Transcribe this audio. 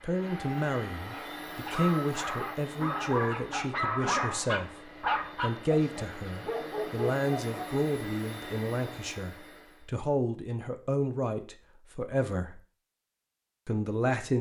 Turning to Marian, the king wished her every joy that she could wish herself, and gave to her the lands of Broadweald in Lancashire, to hold in her own right for ever. The Latin